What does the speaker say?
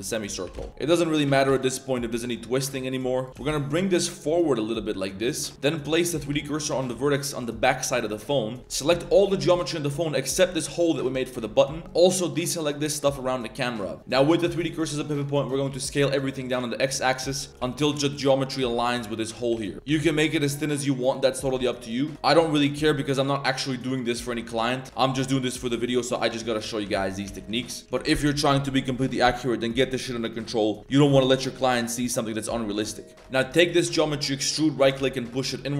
the semicircle. It doesn't really matter at this point if there's any twisting anymore. We're gonna bring this forward a little bit like this. Then place the 3D cursor on the vertex on the back side of the phone. Select all the geometry in the phone except this hole that we made for the button. Also deselect this stuff around the camera. Now with the 3D cursor as a pivot point, we're going to scale everything down on the x-axis until the geometry aligns with this hole here. You can make it as thin as you want. That's totally up to you. I don't really care because I'm not actually doing this for any client. I'm just doing this for the video, so I just gotta show you guys these techniques. But if you're trying to be completely accurate, then get this shit under control. You don't want to let your client see something that's unrealistic. Now take this geometry, extrude, right click and push it inward.